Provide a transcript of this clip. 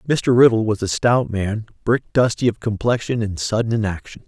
Mr. Riddle was a stout man, brick-dusty of complexion and sudden in action.